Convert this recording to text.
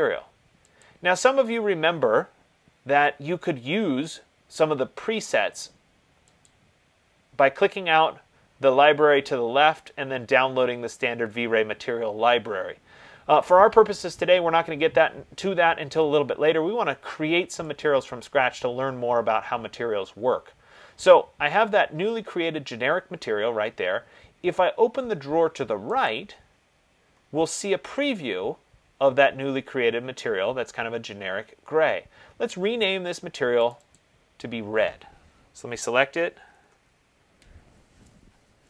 material. Now, some of you remember that you could use some of the presets by clicking out the library to the left and then downloading the standard V-Ray material library. For our purposes today, we're not going to get to that until a little bit later. We want to create some materials from scratch to learn more about how materials work. So I have that newly created generic material right there. If I open the drawer to the right, we'll see a preview of that newly created material that's kind of a generic gray. Let's rename this material to be red. So let me select it.